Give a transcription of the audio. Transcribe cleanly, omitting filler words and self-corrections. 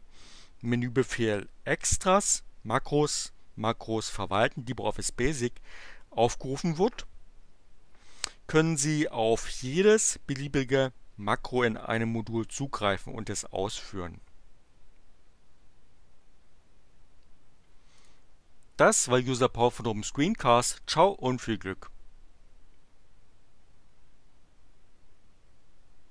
Menübefehl Extras, Makros, Makros verwalten, LibreOffice Basic aufgerufen wird, können Sie auf jedes beliebige Makro in einem Modul zugreifen und es ausführen. Das war User Power von Open Screencast. Ciao und viel Glück!